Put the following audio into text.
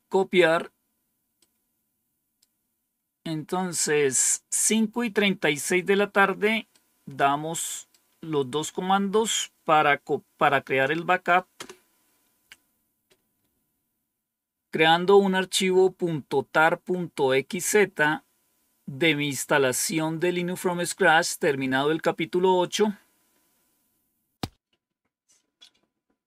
copiar. Entonces 5 y 36 de la tarde damos los dos comandos para crear el backup, creando un archivo .tar.xz de mi instalación de Linux from Scratch terminado el capítulo 8.